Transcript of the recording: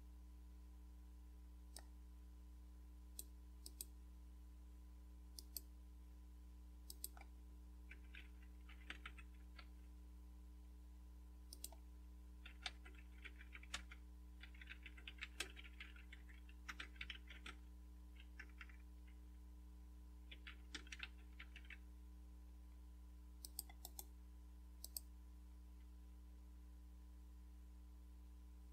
(no speech)